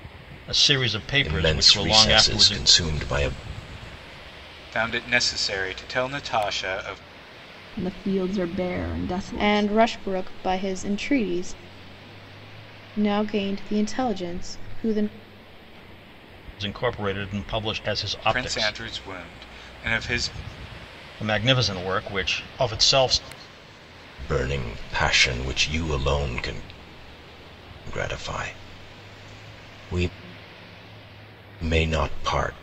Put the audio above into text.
A series of papers which were long afterwards consumed by a... found it necessary to tell Natasha of... And the fields are bare and desolate. And Rushbrook, by his entreaties, now gained the intelligence who the... was incorporated and published as his Optics. Prince Andrew's Wound, and of his... a magnificent work which, of itself... burning passion which you alone can gratify. We may not part.